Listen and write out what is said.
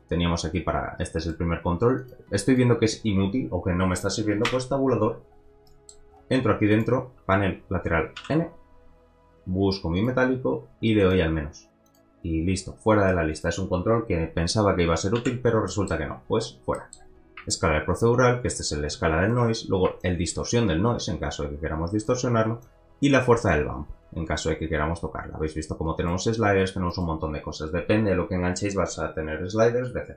teníamos aquí para... Este es el primer control. Estoy viendo que es inútil o que no me está sirviendo, pues tabulador. Entro aquí dentro, panel lateral N. Busco mi metálico y le doy al menos. Y listo, fuera de la lista. Es un control que pensaba que iba a ser útil, pero resulta que no. Pues fuera. Escala de procedural, que este es el escala del noise. Luego el distorsión del noise, en caso de que queramos distorsionarlo. Y la fuerza del bump, en caso de que queramos tocarla. Habéis visto cómo tenemos sliders, tenemos un montón de cosas. Depende de lo que enganchéis, vas a tener sliders, etc.